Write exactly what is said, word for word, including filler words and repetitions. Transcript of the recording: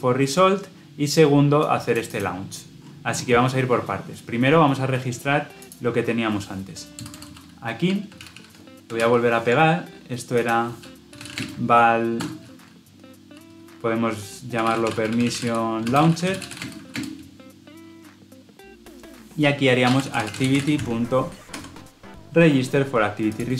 for result y segundo hacer este launch. Así que vamos a ir por partes. Primero vamos a registrar lo que teníamos antes. Aquí lo voy a volver a pegar. Esto era val, podemos llamarlo permission launcher. Y aquí haríamos activity.register for activity